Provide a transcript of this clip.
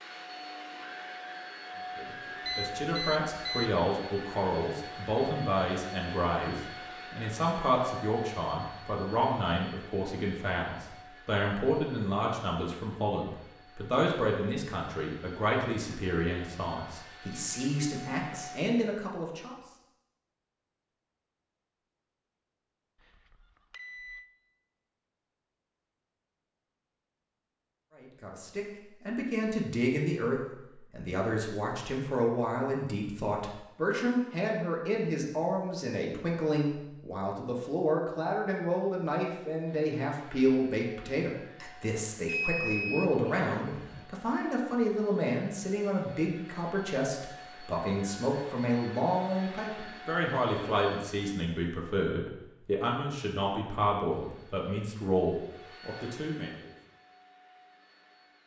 Aesgineprax creoles or corals, Bolton bays and greys, and in some parts of Yorkshire by the wrong name of Corsican fowls. They are imported in large numbers from Holland, but those bred in this country are greatly superior in size. He seized an axe, and in a couple of chops... got a stick and began to dig in the earth, and the others watched him for a while in deep thought. Bertram had her in his arms in a twinkling, while to the floor clattered and rolled a knife and a half-peeled baked potato. At this they quickly whirled around to find a funny little man sitting on a big copper chest, puffing smoke from a long pipe. Very highly flavoured seasoning be preferred. The onions should not be parboiled, but minced raw. Of the two methods,